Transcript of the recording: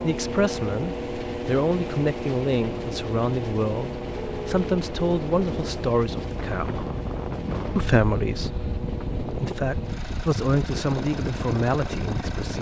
The expressmen, their only connecting link with the surrounding world, sometimes told wonderful stories of the cow. Two families. In fact, it was owing to some legal informality in these proceedings